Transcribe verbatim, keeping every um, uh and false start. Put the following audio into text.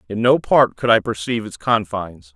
In no part could I perceive its confines.